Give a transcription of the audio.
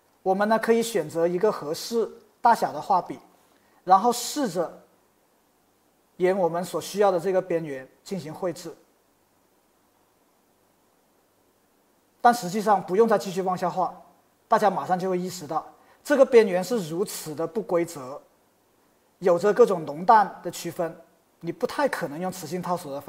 我们呢可以选择一个合适大小的画笔，然后试着沿我们所需要的这个边缘进行绘制。但实际上不用再继续往下画，大家马上就会意识到这个边缘是如此的不规则，有着各种浓淡的区分，你不太可能用磁性套索的